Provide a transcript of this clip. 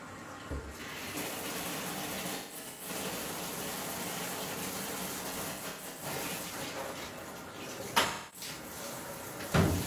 (no speech)